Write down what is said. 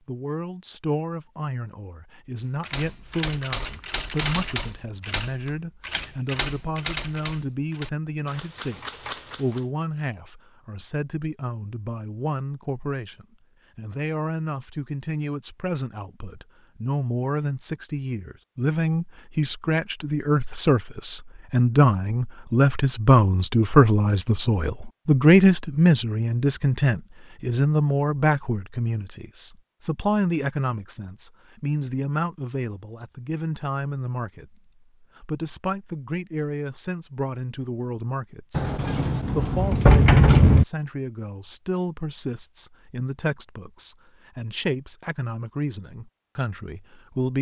The world's store of iron ore is not yet fully known, but much of it has been measured, and of the deposits known to be within the United States, over one-half are said to be owned by one corporation, and they are enough to continue its present output no more than 60 years. Living, he scratched the earth's surface, and dying, left his bones to fertilize the soil. The greatest misery and discontent is in the more backward communities. Supply in the economic sense means the amount available at the given time in the market. But despite the great area since brought into the world markets, the false idea of a century ago still persists in the textbooks and shapes economic reasoning. The country will be